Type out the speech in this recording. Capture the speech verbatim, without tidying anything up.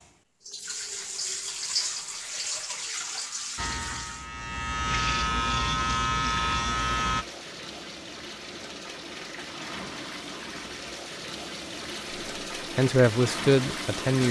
And to have withstood a ten